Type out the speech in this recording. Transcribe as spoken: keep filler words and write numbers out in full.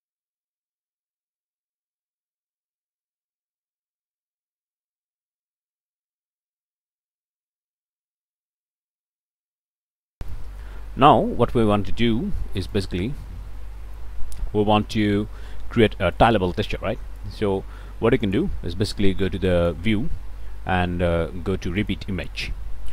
Now what we want to do is basically we want to create a tileable texture, right? So what you can do is basically go to the view and uh, go to repeat image.